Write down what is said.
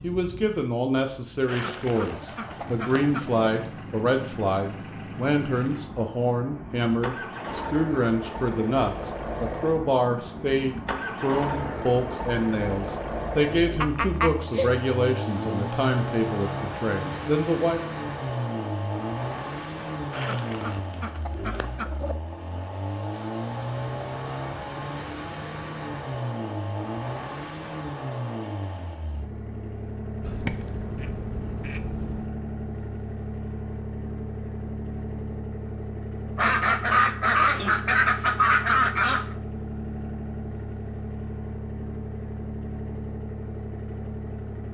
He was given all necessary scores: a green flag, a red flag, lanterns, a horn, hammer, screw wrench for the nuts, a crowbar, spade, broom, bolts, and nails. They gave him 2 books of regulations and a timetable of the train. Then the wife...